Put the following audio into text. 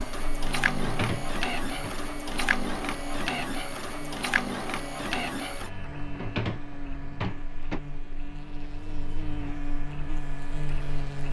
(no speech)